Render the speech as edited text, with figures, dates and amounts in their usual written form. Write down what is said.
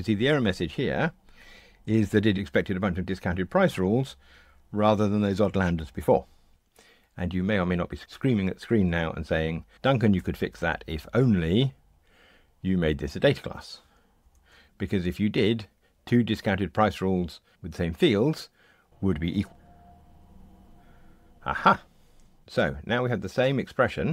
See, the error message here is that it expected a bunch of discounted price rules rather than those odd lambdas before. And you may or may not be screaming at the screen now and saying, Duncan, you could fix that if only you made this a data class. Because if you did, 2 discounted price rules with the same fields would be equal. Aha! So now we have the same expression